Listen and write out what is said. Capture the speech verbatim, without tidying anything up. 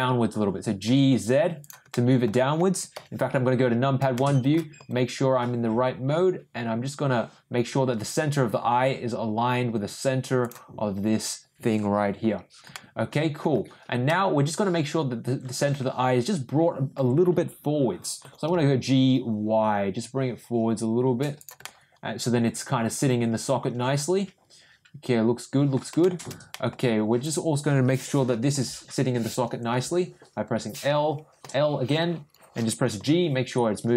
downwards a little bit. So G Z to move it downwards. In fact, I'm going to go to numpad one view, make sure I'm in the right mode, and I'm just going to make sure that the center of the eye is aligned with the center of this thing right here. Okay, cool. And now we're just going to make sure that the, the center of the eye is just brought a, a little bit forwards. So I'm going to go G Y, just bring it forwards a little bit. Uh, so then it's kind of sitting in the socket nicely. Okay, looks good, looks good. Okay, we're just also going to make sure that this is sitting in the socket nicely by pressing L, L again, and just press G, make sure it's moving.